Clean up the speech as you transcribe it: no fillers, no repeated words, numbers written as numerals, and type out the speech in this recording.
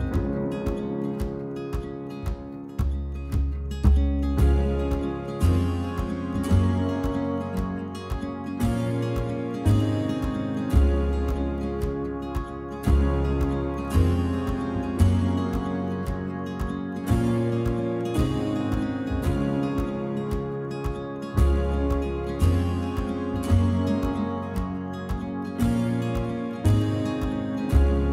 (no speech)